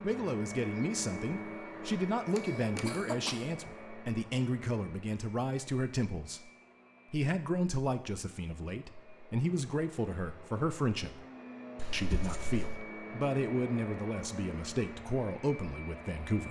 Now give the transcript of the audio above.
Bigelow is getting me something. She did not look at Vancouver as she answered, and the angry color began to rise to her temples. He had grown to like Josephine of late, and he was grateful to her for her friendship. She did not feel, but it would nevertheless be a mistake to quarrel openly with Vancouver.